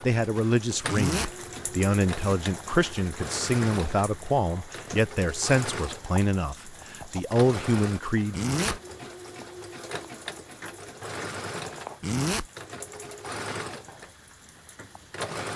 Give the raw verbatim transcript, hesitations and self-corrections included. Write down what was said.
They had a religious ring. The unintelligent Christian could sing them without a qualm, yet their sense was plain enough. The old human creed.